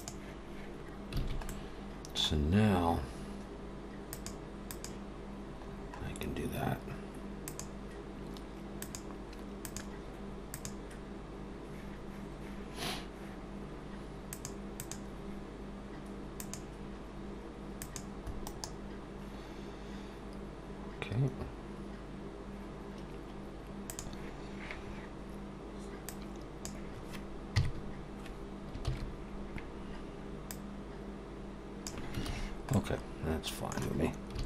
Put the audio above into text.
So now I can do that. Okay. Okay, that's fine with me.